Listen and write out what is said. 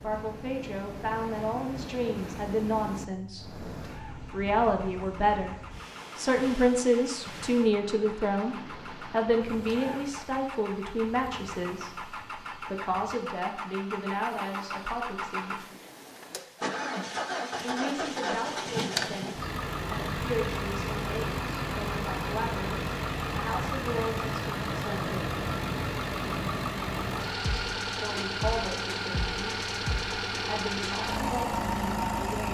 Barkilphedro found that all his dreams had been nonsense. Reality were better. Certain princes, too near to the throne, have been conveniently stifled between mattresses, the cause of death being given out as apoplexy. In reason to doubt these things, curations and aids, over by Latin, the House of Lords has been consulted. What we call those had been